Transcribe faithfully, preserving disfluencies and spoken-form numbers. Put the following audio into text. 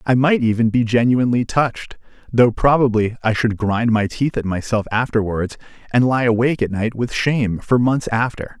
I might even be genuinely touched, though probably I should grind my teeth at myself afterwards and lie awake at night with shame for months after.